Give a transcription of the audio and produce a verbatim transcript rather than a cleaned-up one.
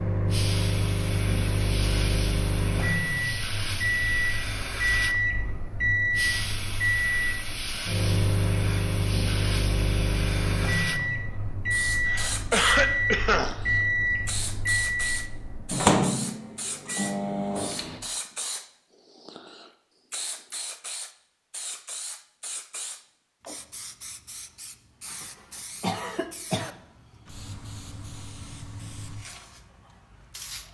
(no speech)